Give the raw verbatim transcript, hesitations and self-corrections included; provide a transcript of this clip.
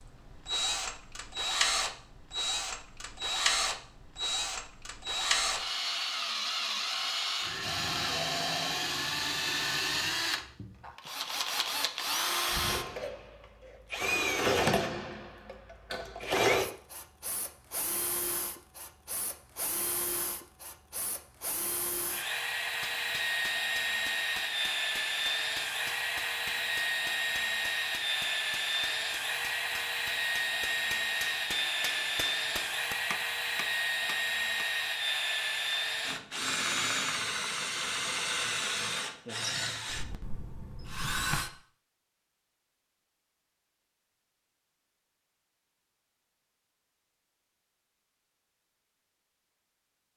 (no speech)